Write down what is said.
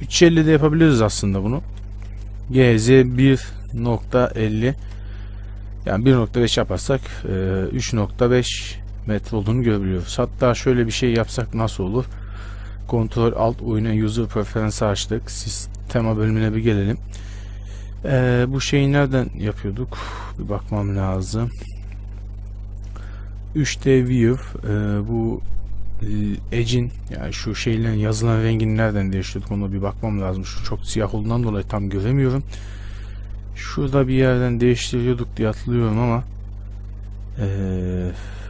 350'de yapabiliriz aslında bunu. GZ 1.50 yani 1.5 yaparsak 3.5 metre olduğunu görebiliyoruz. Hatta şöyle bir şey yapsak nasıl olur? Ctrl Alt oyuna User Preference'ı açtık. Sistema bölümüne bir gelelim. Bu şeyi nereden yapıyorduk? Bir bakmam lazım. 3D View bu Edge'in yani şu şeylerin yazılan rengini nereden değiştirdik ona bir bakmam lazım. Şu çok siyah olduğundan dolayı tam göremiyorum. Şurada bir yerden değiştiriyorduk diye hatırlıyorum ama